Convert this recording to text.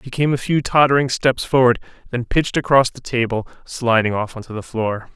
He came a few tottering steps forward, then pitched across the table, sliding off onto the floor.